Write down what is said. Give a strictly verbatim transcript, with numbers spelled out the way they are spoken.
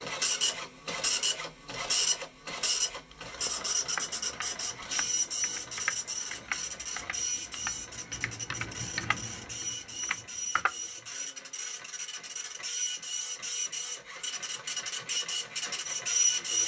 (no speech)